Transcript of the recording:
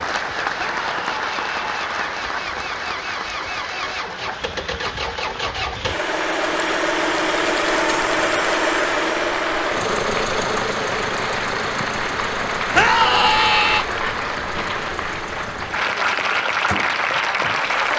(no speech)